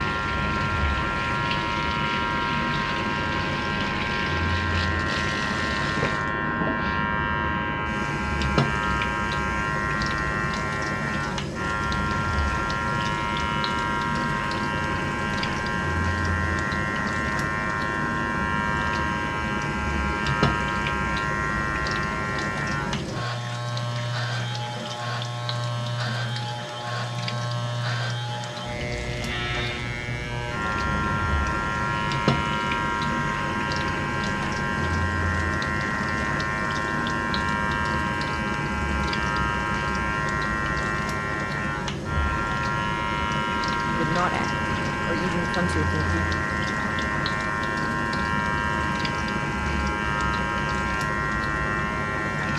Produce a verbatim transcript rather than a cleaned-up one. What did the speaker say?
Not act, or even come to a conclusion.